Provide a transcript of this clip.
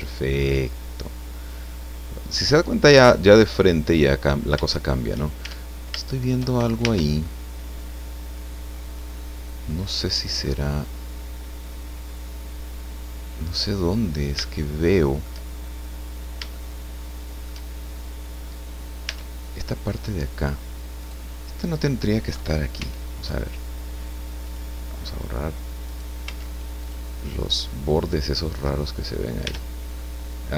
Perfecto. Si se da cuenta ya de frente ya la cosa cambia, ¿no? Estoy viendo algo ahí. No sé si será... No sé dónde es que veo esta parte de acá. Esta no tendría que estar aquí. Vamos a ver. Vamos a borrar los bordes esos raros que se ven ahí.